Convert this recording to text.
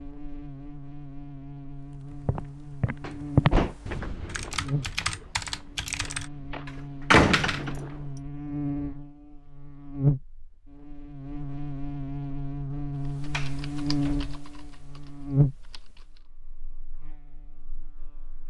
(no speech)